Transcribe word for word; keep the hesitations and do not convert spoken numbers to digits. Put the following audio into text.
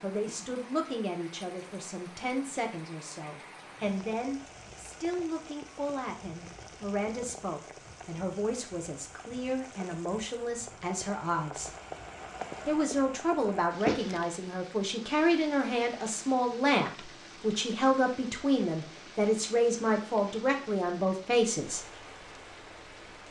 They stood looking at each other for some ten seconds or so, and then, still looking full at him, Miranda spoke, and her voice was as clear and emotionless as her eyes. There was no trouble about recognizing her, for she carried in her hand a small lamp, which she held up between them, that its rays might fall directly on both faces.